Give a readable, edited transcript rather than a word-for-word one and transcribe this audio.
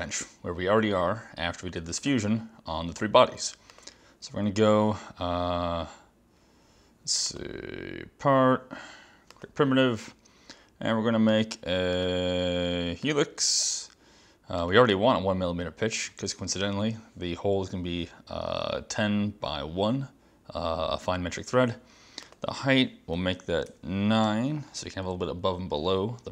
bench where we already are after we did this fusion on the 3 bodies. So we're going to go, let's see, part, create primitive, and we're going to make a helix. We already want a 1 millimeter pitch because coincidentally the hole is going to be 10 by 1, a fine metric thread. The height, we'll make that 9, so you can have a little bit above and below the